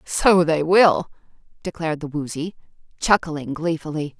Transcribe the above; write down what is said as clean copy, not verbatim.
"So they will," declared the Woozy, chuckling gleefully.